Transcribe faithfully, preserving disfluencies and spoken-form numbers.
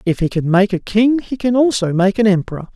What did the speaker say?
If he can make a king, he can also make an emperor.